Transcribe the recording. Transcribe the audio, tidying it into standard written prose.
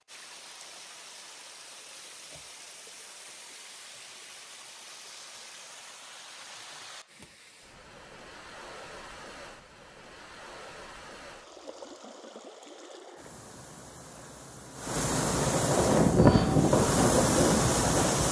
(no speech)